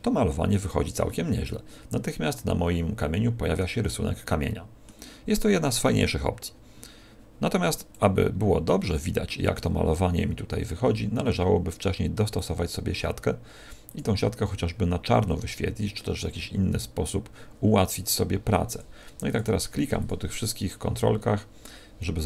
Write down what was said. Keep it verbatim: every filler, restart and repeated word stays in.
To malowanie wychodzi całkiem nieźle. Natychmiast na moim kamieniu pojawia się rysunek kamienia. Jest to jedna z fajniejszych opcji. Natomiast, aby było dobrze widać, jak to malowanie mi tutaj wychodzi, należałoby wcześniej dostosować sobie siatkę i tą siatkę chociażby na czarno wyświetlić, czy też w jakiś inny sposób ułatwić sobie pracę. No i tak teraz klikam po tych wszystkich kontrolkach, żeby